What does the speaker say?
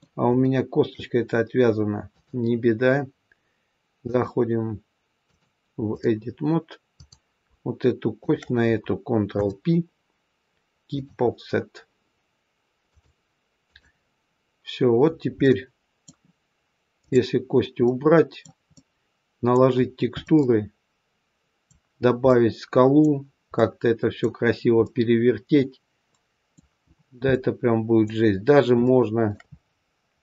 А у меня косточка это отвязана. Не беда. Заходим в Edit Mode. Вот эту кость на эту Ctrl-P. Keep Offset. Все, вот теперь, если кости убрать, наложить текстуры, добавить скалу, как-то это все красиво перевертеть, да это прям будет жесть. Даже можно